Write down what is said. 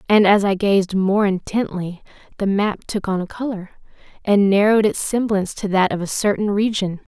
And as I gazed more intently, the map took on a color and narrowed its semblance to that of a certain region.